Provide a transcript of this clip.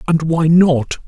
And why not?